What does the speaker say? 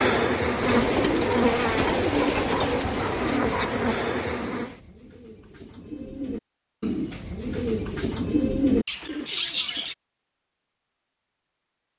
(no speech)